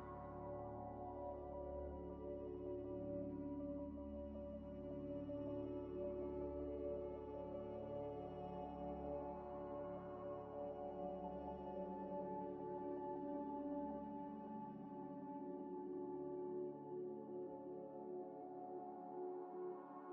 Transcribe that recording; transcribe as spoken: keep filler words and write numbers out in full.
(no speech)